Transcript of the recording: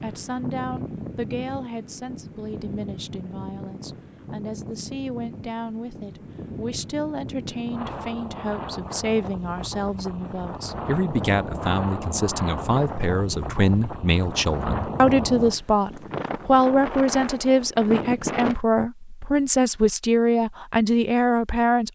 At sundown the gale had sensibly diminished in violence, and as the sea went down with it, we still entertained faint hopes of saving ourselves in the boats. Here he begat a family consisting of 5 pairs of twin male children. Crowded to the spot, while representatives of the ex-emperor, Princess Wisteria, and the heir apparent